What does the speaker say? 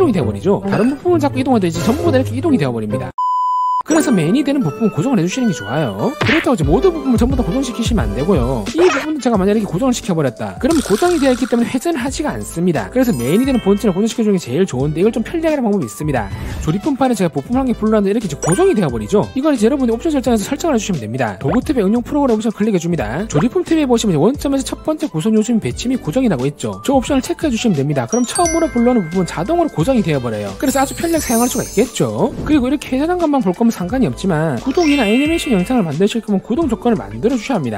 이동이 되어버리죠. 다른 부품을 잡고 이동할 때 이제 전부 다 이렇게 이동이 되어버립니다. 그래서 메인이 되는 부품 고정을 해주시는 게 좋아요. 그렇다고 이제 모든 부품을 전부 다 고정시키시면 안 되고요. 이 부분도 제가 만약에 이렇게 고정을 시켜버렸다 그러면 고정이 되어 있기 때문에 회전을 하지가 않습니다. 그래서 메인이 되는 본체를 고정시켜주는 게 제일 좋은데 이걸 좀 편리하게 하는 방법이 있습니다. 조립품판에 제가 부품 한 개 불러놨는데 이렇게 이제 고정이 되어버리죠. 이걸 이제 여러분이 옵션 설정에서 설정을 해주시면 됩니다. 도구 탭에 응용 프로그램 옵션 클릭해줍니다. 조립품 탭에 보시면 원점에서 첫 번째 구성 요즘 배치 및 고정이 나고 있죠. 저 옵션을 체크해주시면 됩니다. 그럼 처음으로 불러오는 부분은 자동으로 고정이 되어버려요. 그래서 아주 편리하게 사용할 수가 있겠죠. 그리고 이렇게 회전한 것만 볼 거면 상관이 없지만 구동이나 애니메이션 영상을 만드실 거면 구동 조건을 만들어 주셔야 합니다.